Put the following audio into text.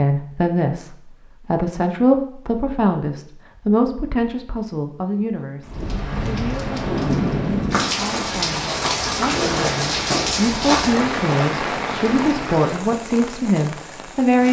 than this: at the central, the profoundest, the most portentous puzzle of the universe, the wheel of life is all useful human souls should be the sport of what seems to him the very